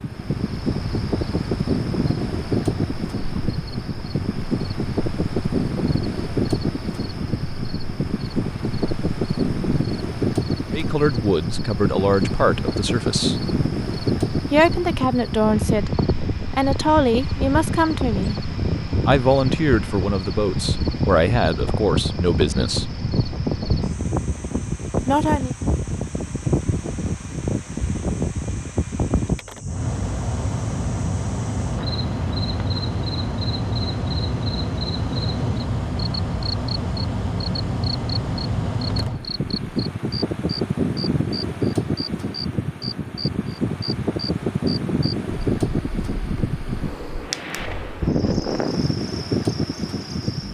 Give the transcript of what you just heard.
Colored woods covered a large part of the surface. He opened the cabinet door and said, "Anatoly, you must come to me." I volunteered for one of the boats, where I had, of course, no business. Not only...